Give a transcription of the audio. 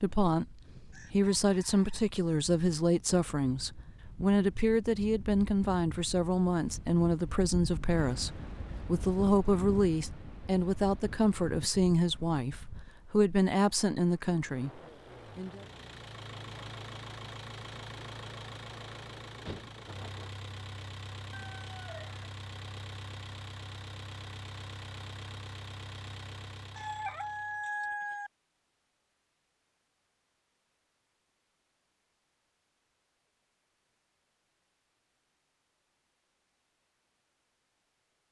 DuPont. He recited some particulars of his late sufferings, when it appeared that he had been confined for several months in one of the prisons of Paris, with little hope of release and without the comfort of seeing his wife, who had been absent in the country.